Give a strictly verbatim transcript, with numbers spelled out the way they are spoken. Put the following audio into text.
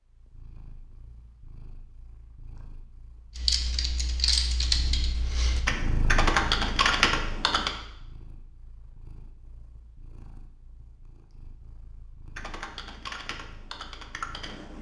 (no speech)